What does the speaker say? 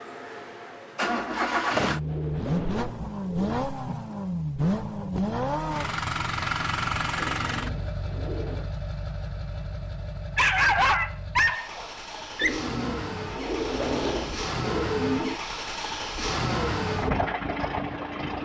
(no speech)